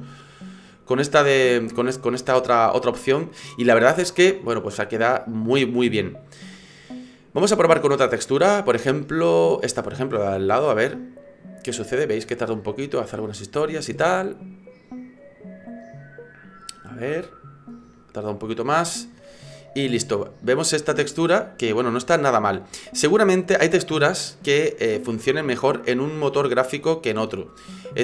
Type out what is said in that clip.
con esta otra opción. Y la verdad es que, bueno, pues queda muy bien. Vamos a probar con otra textura. Por ejemplo, esta, por ejemplo, de al lado, a ver qué sucede. Veis que tarda un poquito a hacer algunas historias y tal. A ver, tarda un poquito más. Y listo, vemos esta textura que, bueno, no está nada mal. Seguramente hay texturas que funcionen mejor en un motor gráfico que en otro.